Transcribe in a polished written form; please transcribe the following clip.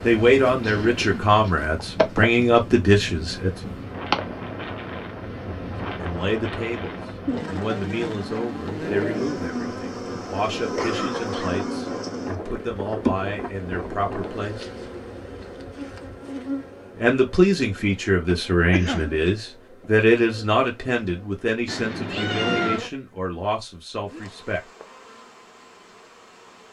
They wait on their richer comrades, bringing up the dishes and lay the tables. And when the meal is over, they remove everything, wash up dishes and plates, and put them all by in their proper places. And the pleasing feature of this arrangement is that it is not attended with any sense of humiliation or loss of self-respect.